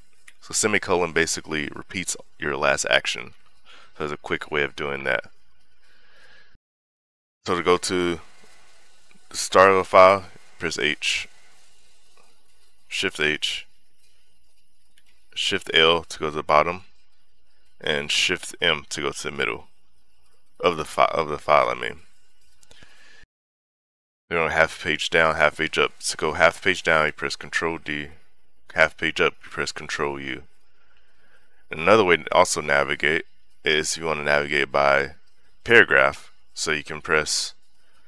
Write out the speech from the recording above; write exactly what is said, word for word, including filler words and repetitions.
So semicolon basically repeats your last action. So there's a quick way of doing that. So to go to the start of a file, press H, Shift H, Shift L to go to the bottom, and Shift M to go to the middle of the file. Of the file, I mean. You know, half page down, half page up. To go half page down, you press Control D. Half page up, you press Control U. Another way to also navigate is if you want to navigate by paragraph. So you can press